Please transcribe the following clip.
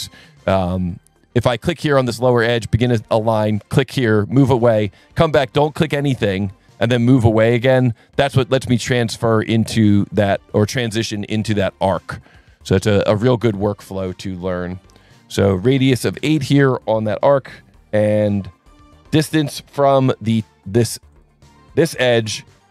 if I click here on this lower edge, begin a line, click here, move away, come back, don't click anything, and then move away again, that's what lets me transfer into that, or transition into that arc. So it's a real good workflow to learn. So radius of 8 here on that arc, and distance from this edge